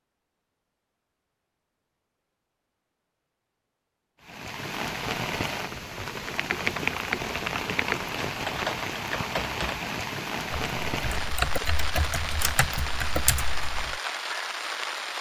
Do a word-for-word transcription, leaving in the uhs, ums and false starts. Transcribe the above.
(no speech)